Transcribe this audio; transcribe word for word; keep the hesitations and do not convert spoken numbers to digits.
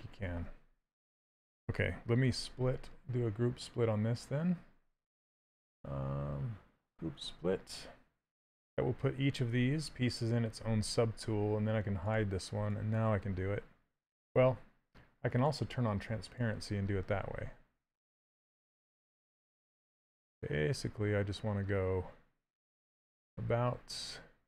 you can. Okay, let me split, do a group split on this then. Um, group split. That will put each of these pieces in its own subtool, and then I can hide this one, and now I can do it. Well, I can also turn on transparency and do it that way. Basically, I just want to go about